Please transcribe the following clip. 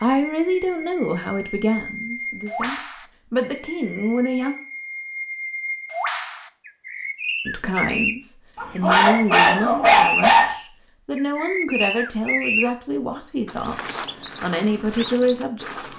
I really don't know how it began, said the Sphinx, but the king when a young kinds, and he mingled them up so much that no one could ever tell exactly what he thought on any particular subject.